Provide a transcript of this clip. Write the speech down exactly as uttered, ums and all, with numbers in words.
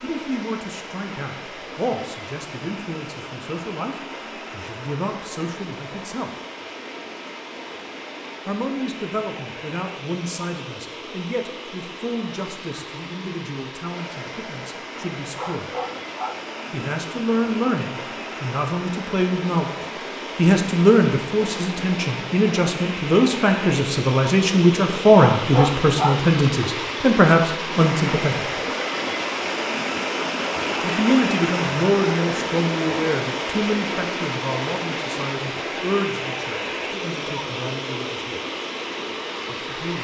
What if you were to strike out all suggestive influences from social life? You should give up social life itself. Harmonious development without one-sidedness, and yet with full justice to the individual talents and fitness should be supported. He has to learn learning, and not only to play with knowledge. He has to learn to force his attention in adjustment to those factors of civilization which are foreign to his personal tendencies, and perhaps unsympathetic. The community becomes more and more strongly aware that too many factors of our modern society urge the Church to undertake non-religious work.